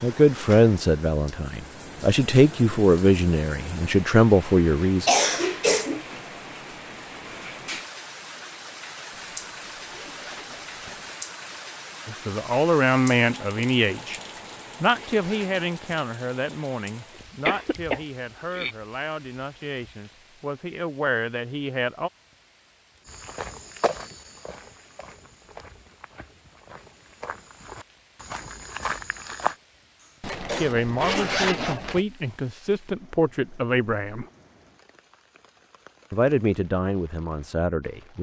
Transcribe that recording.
"My good friend," said Valentine, "I should take you for a visionary, and should tremble for your reason. This was an all-around man of any age. Not till he had encountered her that morning, not till he had heard her loud denunciations, was he aware that he had give a marvelously complete and consistent portrait of Abraham. He invited me to dine with him on Saturday.